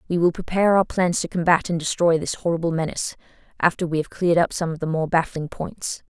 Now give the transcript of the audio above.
We will prepare our plans to combat and destroy this horrible menace, after we have cleared up some of the more baffling points.